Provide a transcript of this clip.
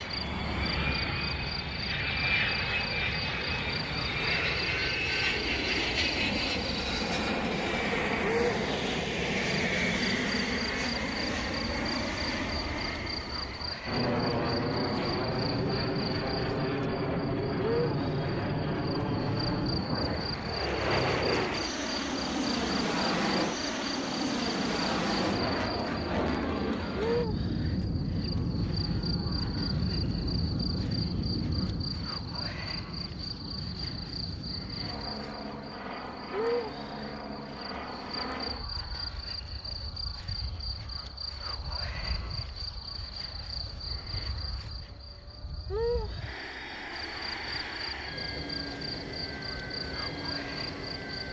(no speech)